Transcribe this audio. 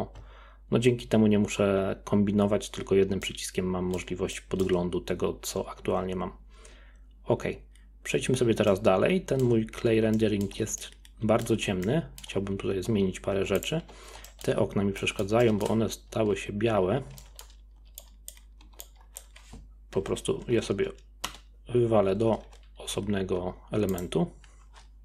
no dzięki temu nie muszę kombinować, tylko jednym przyciskiem mam możliwość podglądu tego, co aktualnie mam. OK, przejdźmy sobie teraz dalej. Ten mój clay rendering jest bardzo ciemny. Chciałbym tutaj zmienić parę rzeczy. Te okna mi przeszkadzają, bo one stały się białe. Po prostu je sobie wywalę do osobnego elementu.